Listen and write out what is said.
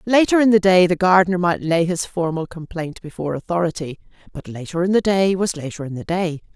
Later in the day, the gardener might lay his formal complaint before authority, but later in the day was later in the day.